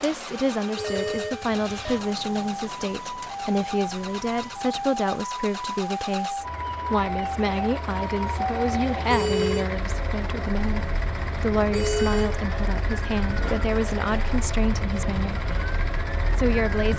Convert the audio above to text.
This, it is understood, is the final disposition of his estate, and if he is really dead, such will doubtless prove to be the case." "Why, Miss Maggie, I didn't suppose you had any nerves," faltered the man. The lawyer smiled and held out his hand, but there was an odd constraint in his manner. "So you're Blazes